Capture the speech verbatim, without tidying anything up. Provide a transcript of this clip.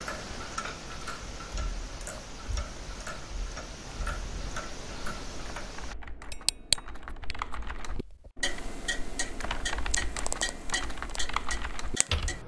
(no speech)